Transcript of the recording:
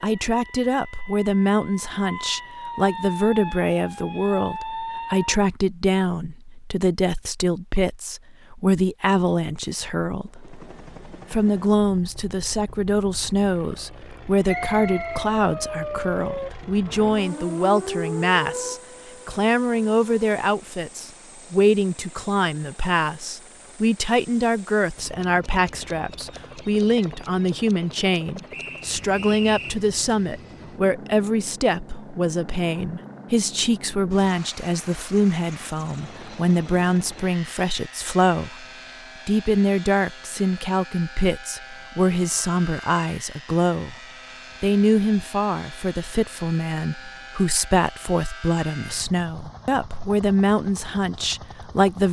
I tracked it up where the mountains hunch like the vertebrae of the world. I tracked it down to the death-stilled pits where the avalanche is hurled. From the gloams to the sacerdotal snows where the carded clouds are curled, we joined the weltering mass, clamoring over their outfits, waiting to climb the pass. We tightened our girths and our pack straps. We linked on the human chain, struggling up to the summit where every step was a pain. His cheeks were blanched as the flumehead foam when the brown spring freshets flow. Deep in their dark, sincalcon pits were his somber eyes aglow. They knew him far for the fitful man who spat forth blood on the snow. Up where the mountains hunch like the